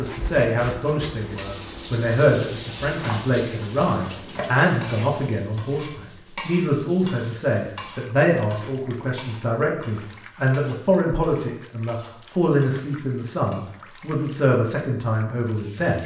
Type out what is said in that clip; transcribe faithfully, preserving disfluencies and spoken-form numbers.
To say how astonished they were when they heard that Mister Franklin Blake had arrived and had gone off again on horseback. Needless also to say that they asked awkward questions directly, and that the foreign politics and the falling asleep in the sun wouldn't serve a second time over with them.